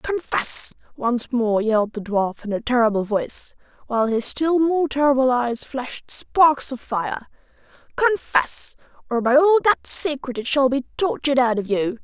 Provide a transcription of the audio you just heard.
"Confess!" once more yelled the dwarf in a terrible voice, while his still more terrible eyes flashed sparks of fire. "Confess, or by all that's sacred it shall be tortured out of you.